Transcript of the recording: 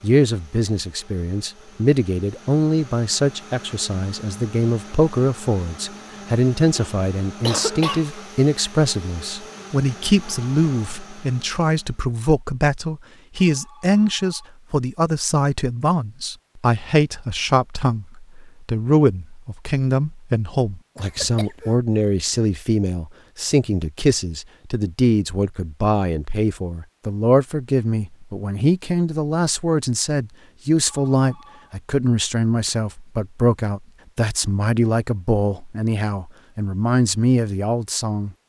Years of business experience, mitigated only by such exercise as the game of poker affords, had intensified an instinctive inexpressiveness. When he keeps aloof and tries to provoke a battle, he is anxious for the other side to advance. I hate a sharp tongue, the ruin of kingdom and home. Like some ordinary silly female, sinking to kisses, to the deeds one could buy and pay for. The Lord forgive me, but when he came to the last words and said, "Useful light," I couldn't restrain myself, but broke out. That's mighty like a bull, anyhow, and reminds me of the old song.